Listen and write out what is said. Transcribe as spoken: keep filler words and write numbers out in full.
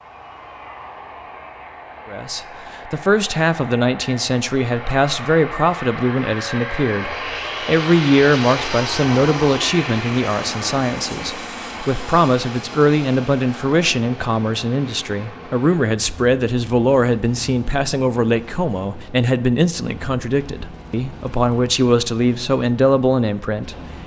The first half of the nineteenth century had passed very profitably when Edison appeared. Every year marked by some notable achievement in the arts and sciences, with promise of its early and abundant fruition in commerce and industry. A rumor had spread that his volor had been seen passing over Lake Como, and had been instantly contradicted, upon which he was to leave so indelible an imprint.